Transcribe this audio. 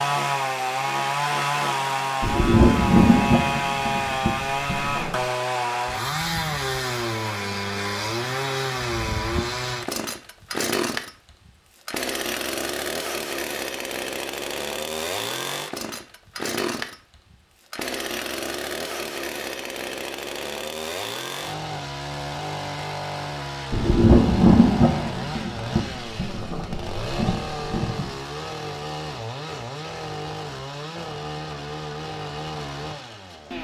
(no speech)